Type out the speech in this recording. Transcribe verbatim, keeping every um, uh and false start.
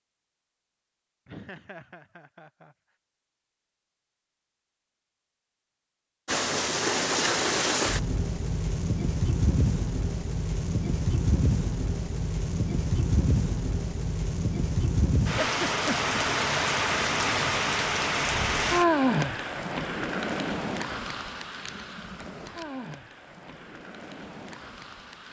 (no speech)